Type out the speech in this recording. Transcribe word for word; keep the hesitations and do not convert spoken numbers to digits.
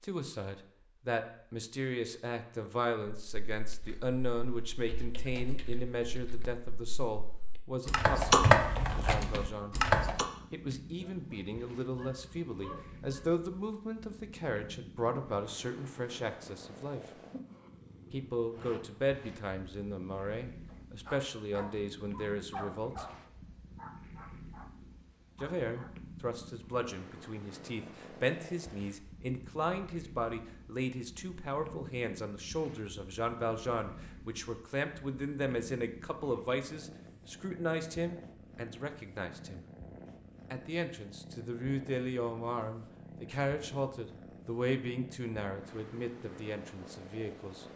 Suicide, that mysterious act of violence against the unknown which may contain in a measure the death of the soul, was impossible to Jean Valjean. It was even beating a little less feebly, as though the movement of the carriage had brought about a certain fresh access of life. People go to bed betimes in the Marais, especially on days when there is a revolt. Javert thrust his bludgeon between his teeth, bent his knees, inclined his body, laid his two powerful hands on the shoulders of Jean Valjean, which were clamped within them as in a couple of vices, scrutinized him, and recognized him. At the entrance to the Rue de l'Homme Armé, the carriage halted, the way being too narrow to admit of the entrance of vehicles.